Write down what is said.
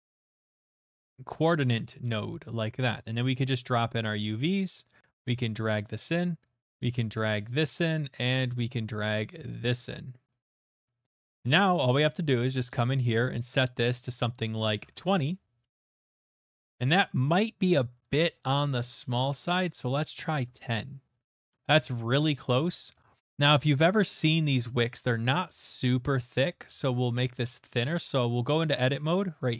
coordinate node like that. And then we could just drop in our UVs. We can drag this in. We can drag this in, and we can drag this in. Now, all we have to do is just come in here and set this to something like 20. And that might be a bit on the small side, so let's try 10. That's really close. Now, if you've ever seen these wicks, they're not super thick, so we'll make this thinner. So we'll go into edit mode right